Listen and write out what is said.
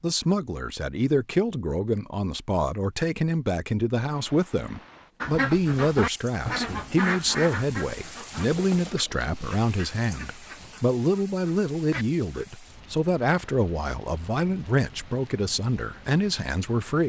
The smugglers had either killed Grogan on the spot or taken him back into the house with them. But being leather straps, he made slow headway, nibbling at the strap around his hand. But little by little it yielded, so that after a while a violent wrench broke it asunder, and his hands were free.